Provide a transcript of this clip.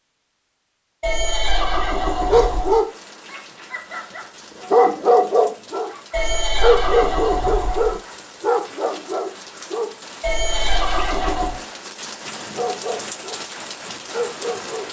(no speech)